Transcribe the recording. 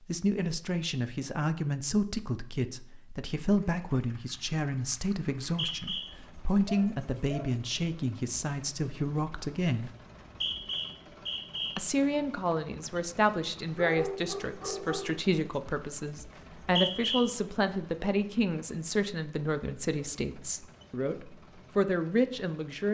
This new illustration of his argument so tickled Kit that he fell backward in his chair in a state of exhaustion. Pointing at the baby and shaking his sides till he rocked again. Assyrian colonies were established in various districts for strategical purposes, and officials supplanted the petty kings in certain of the northern city-states. He wrote, for their rich and luxurious